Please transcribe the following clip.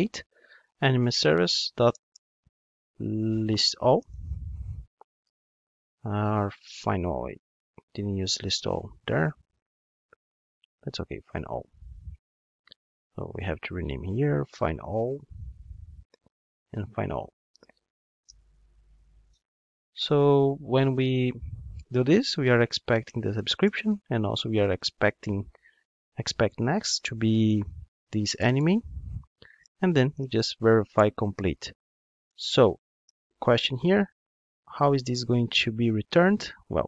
anime service.list all or find all. It didn't use list all there. That's okay, find all. So we have to rename here, find all and find all. So when we do this, we are expecting the subscription, and also we are expect next to be this anime, and then we just verify complete. So question here, how is this going to be returned? Well,